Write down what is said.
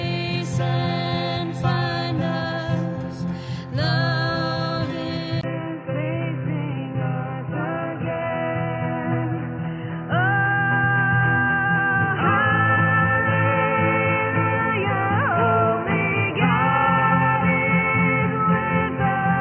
(no speech)